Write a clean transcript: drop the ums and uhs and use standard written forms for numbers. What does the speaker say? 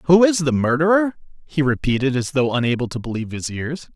"Who is the murderer?" he repeated as though unable to believe his ears.